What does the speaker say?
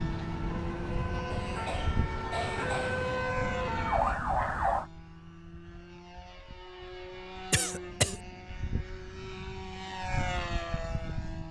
(no speech)